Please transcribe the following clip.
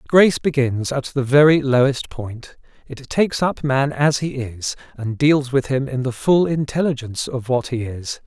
Grace begins at the very lowest point. It takes up man as he is and deals with him in the full intelligence of what he is.